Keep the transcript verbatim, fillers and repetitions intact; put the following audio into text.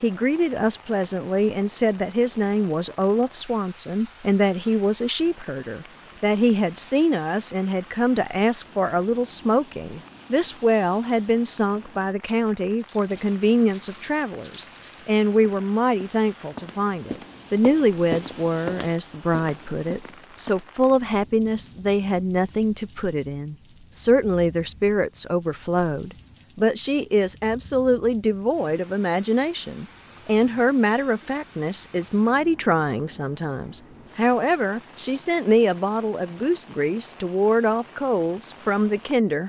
He greeted us pleasantly and said that his name was Olaf Swanson and that he was a sheep herder, that he had seen us and had come to ask for a little smoking. This well had been sunk by the county for the convenience of travelers, and we were mighty thankful to find it. The newlyweds were, as the bride put it, so full of happiness they had nothing to put it in. Certainly their spirits overflowed, but she is absolutely devoid of imagination, and her matter-of-factness is mighty trying sometimes. However, she sent me a bottle of goose grease to ward off colds from the kinder